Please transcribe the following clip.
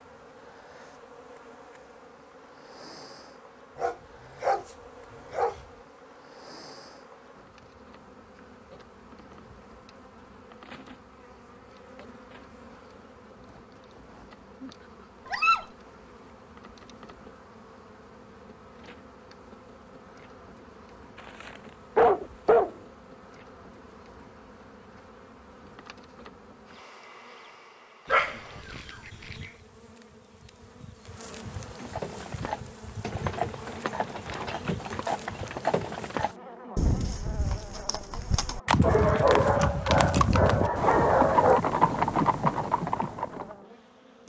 (no speech)